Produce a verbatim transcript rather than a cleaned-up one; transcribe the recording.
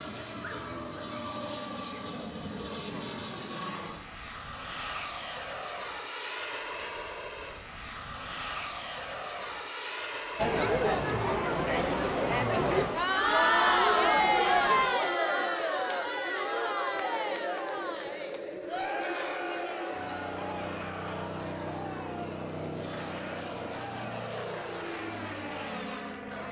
(no speech)